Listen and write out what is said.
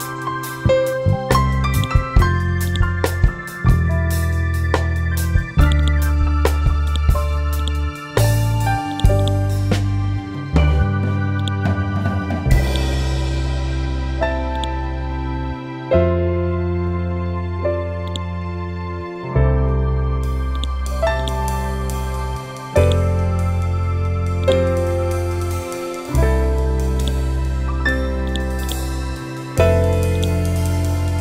(no speech)